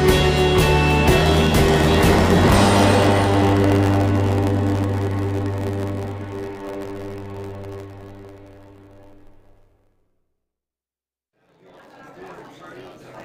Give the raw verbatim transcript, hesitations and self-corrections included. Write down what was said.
(no speech)